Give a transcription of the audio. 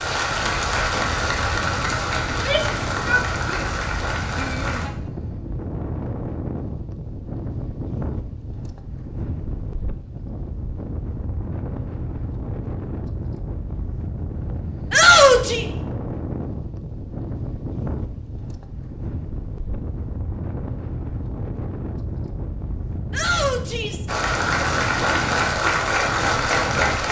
Oh, jeez!